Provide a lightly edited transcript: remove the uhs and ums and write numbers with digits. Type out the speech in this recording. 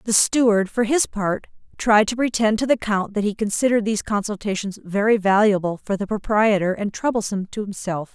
The steward, for his part, tried to pretend to the Count that he considered these consultations very valuable for the proprietor and troublesome to himself.